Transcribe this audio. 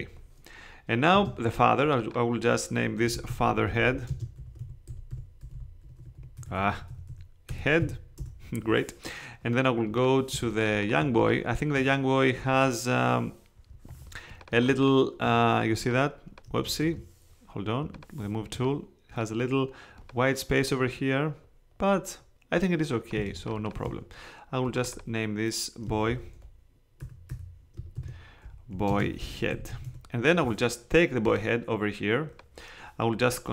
And now the father, I will just name this father head. Head, great. And then I will go to the young boy. I think the young boy has a little, you see that? Whoopsie, hold on, the move tool has a little white space over here, but I think it is okay, so no problem. I will just name this boy head. And then I will just take the boy head over here. I will just